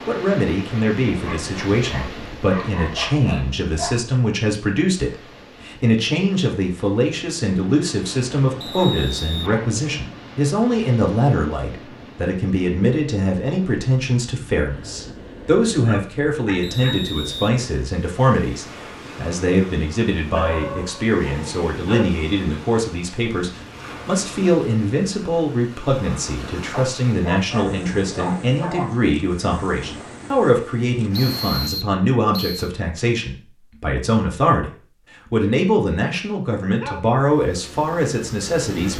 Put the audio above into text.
What remedy can there be for this situation but in a change of the system which has produced it, in a change of the fallacious and delusive system of quotas and requisition? It is only in the latter light that it can be admitted to have any pretensions to fairness. Those who have carefully attended to its vices and deformities, as they have been exhibited by experience or delineated in the course of these papers, must feel invincible repugnancy to trusting the national interest in any degree to its operation. The power of creating new funds upon new objects of taxation, by its own authority, would enable the national government to borrow as far as its necessities